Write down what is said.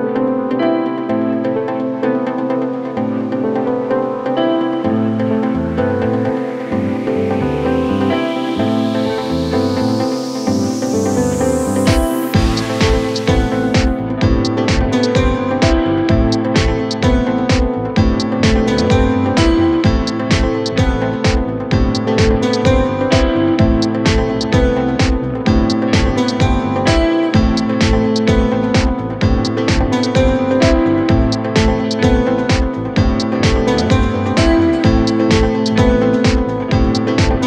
(no speech)